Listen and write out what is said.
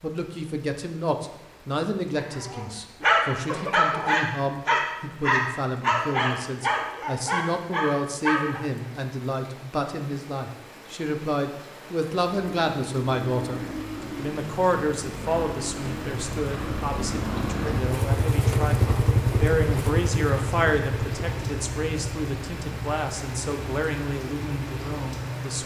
But look ye, forget him not, neither neglect his case. For should he come to any harm, he will infallibly kill me, since I see not the world save in him and delight but in his life. She replied, With love and gladness, O my daughter. And in the corridors that followed the suite there stood, opposite each window, a heavy tripod, bearing a brazier of fire that protected its rays through the tinted glass and so glaringly illumined the room.